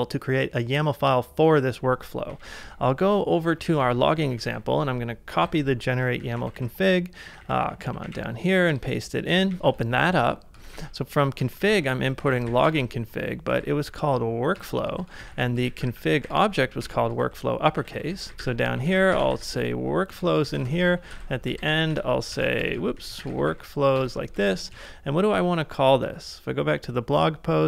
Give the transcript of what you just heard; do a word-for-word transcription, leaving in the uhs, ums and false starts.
to create a YAML file for this workflow. I'll go over to our logging example and I'm going to copy the generate YAML config, uh, come on down here and paste it in, open that up. So from config, I'm importing logging config, but it was called workflow, and the config object was called workflow uppercase. So down here, I'll say workflows in here. At the end, I'll say, whoops, workflows like this. And what do I want to call this? If I go back to the blog post,